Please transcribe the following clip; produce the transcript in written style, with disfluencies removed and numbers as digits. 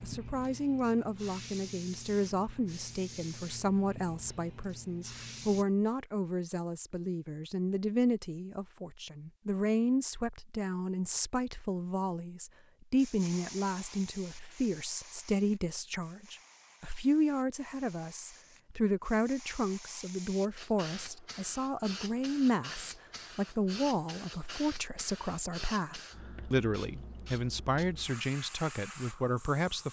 A surprising run of luck in a gamester is often mistaken for somewhat else by persons who are not overzealous believers in the divinity of fortune. The rain swept down in spiteful volleys, deepening at last into a fierce, steady discharge. A few yards ahead of us, through the crowded trunks of the dwarf forest, I saw a gray mass, like the wall of a fortress across our path. Literally have inspired Sir James Tuckett with what are perhaps the